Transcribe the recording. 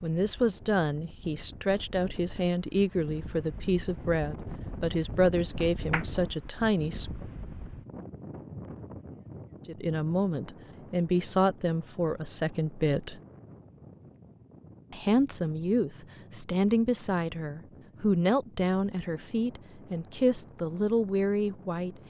When this was done, he stretched out his hand eagerly for the piece of bread, but his brothers gave him such a tiny scrap in a moment, and besought them for a second bit. A handsome youth, standing beside her, who knelt down at her feet and kissed the little weary white